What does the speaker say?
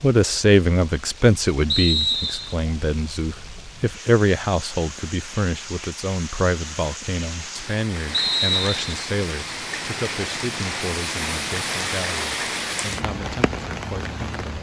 "What a saving of expense it would be," exclaimed Ben-Zoof, "if every household could be furnished with its own private volcano." Spaniards and the Russian sailors took up their sleeping quarters in the adjacent gallery and found the temperature quite comfortable.